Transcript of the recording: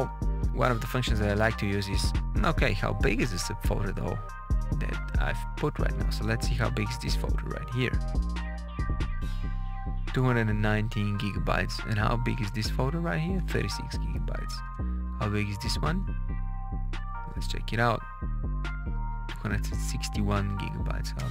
one of the functions that I like to use is, okay, how big is this folder though that I've put right now? So let's see how big is this folder right here. 219 gigabytes. And how big is this folder right here? 36 gigabytes. How big is this one? Let's check it out. 261 gigabytes.